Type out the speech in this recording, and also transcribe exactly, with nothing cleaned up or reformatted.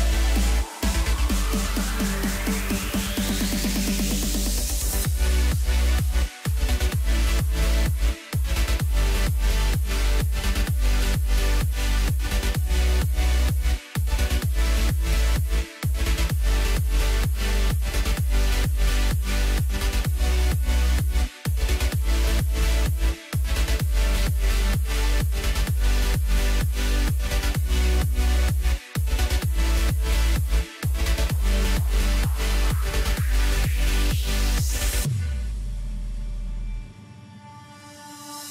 (no speech)